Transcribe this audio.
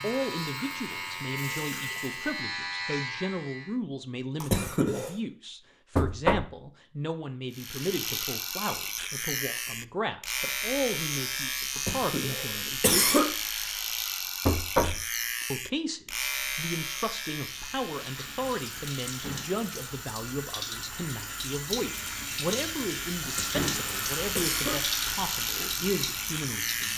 All individuals may enjoy equal privileges, though general rules may limit the freedom of use. For example, no one may be permitted to pull flowers or to walk on the grass, but all who make use of the park enjoy it. In cases, the entrusting of power and authority to men to judge of the value of others cannot be avoided. Whatever is indispensable, whatever is the best possible, is human reason.